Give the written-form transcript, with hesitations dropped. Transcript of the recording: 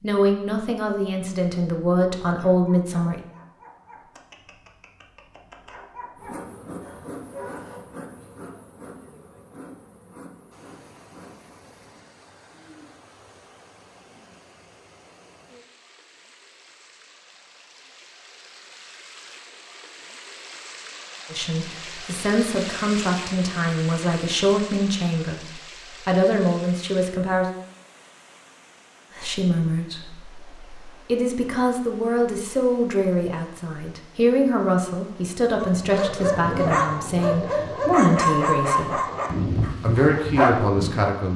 knowing nothing of the incident in the wood on Old Midsummer. The sense of contracting time was like a shortening chamber. At other moments she was comparative. She murmured, "It is because the world is so dreary outside." Hearing her rustle, he stood up and stretched his back and arms, saying, "Morning to you, Gracie." I'm very keen upon this catacomb.